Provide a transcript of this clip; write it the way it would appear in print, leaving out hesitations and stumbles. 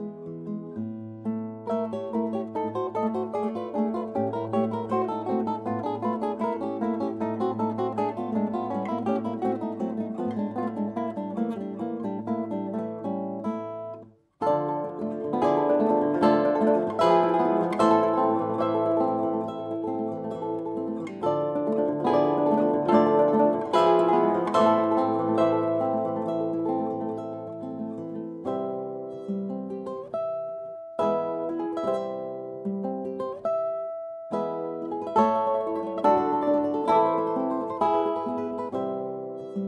(no speech)